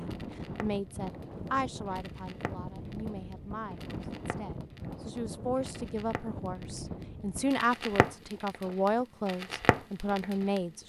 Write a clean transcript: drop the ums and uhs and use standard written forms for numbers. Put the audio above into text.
The maid said, "I shall ride upon Falada, and you may have my horse instead." So she was forced to give up her horse, and soon afterwards to take off her royal clothes and put on her maid's